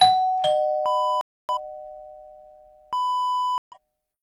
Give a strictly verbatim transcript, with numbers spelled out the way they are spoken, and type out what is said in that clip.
(no speech)